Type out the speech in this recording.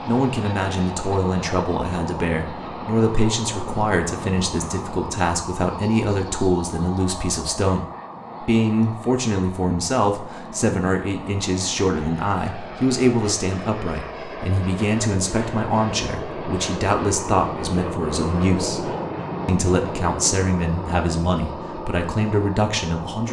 No one can imagine the toil and trouble I had to bear, nor the patience required to finish this difficult task without any other tools than a loose piece of stone. Being, fortunately for himself, 7 or 8 inches shorter than I, he was able to stand upright, and he began to inspect my armchair, which he doubtless thought was meant for his own use. I didn't to let Count Serryman have his money, but I claimed a reduction of 100